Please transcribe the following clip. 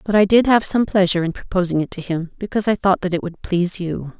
But I did have some pleasure in proposing it to him, because I thought that it would please you.